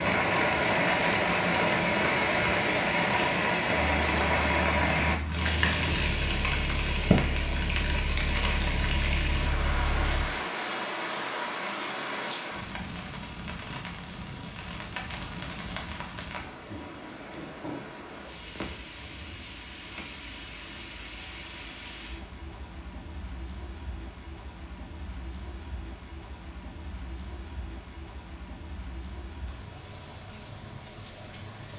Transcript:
(no speech)